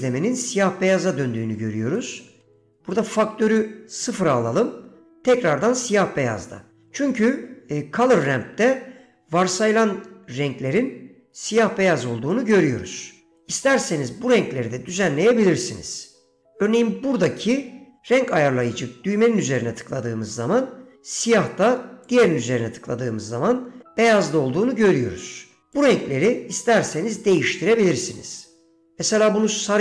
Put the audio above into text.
İzlemenin siyah beyaza döndüğünü görüyoruz. Burada faktörü 0'a alalım. Tekrardan siyah beyazda. Çünkü Color Ramp'te varsayılan renklerin siyah beyaz olduğunu görüyoruz. İsterseniz bu renkleri de düzenleyebilirsiniz. Örneğin buradaki renk ayarlayıcı düğmenin üzerine tıkladığımız zaman siyahta, diğerinin üzerine tıkladığımız zaman beyazda olduğunu görüyoruz. Bu renkleri isterseniz değiştirebilirsiniz. Mesela bunu sarı